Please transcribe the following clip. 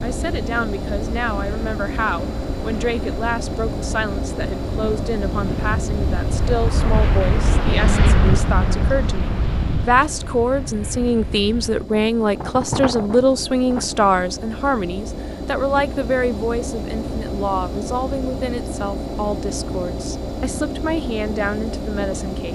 I set it down because now I remember how, when Drake at last broke the silence that had closed in upon the passing of that still, small voice, the essence of these thoughts occurred to me. Vast chords and singing themes that rang like clusters of little swinging stars, and harmonies that were like the very voice of infinite law, resolving within itself all discords. I slipped my hand down into the medicine case.